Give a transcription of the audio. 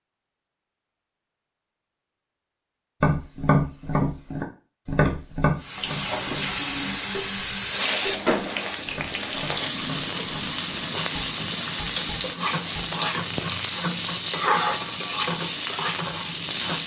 (no speech)